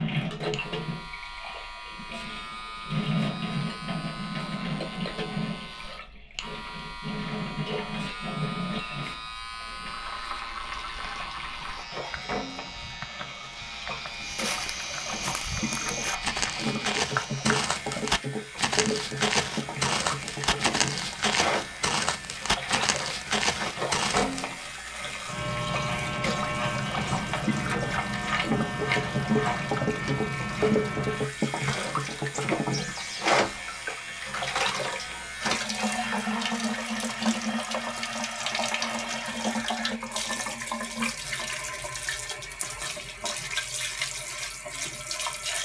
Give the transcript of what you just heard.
(no speech)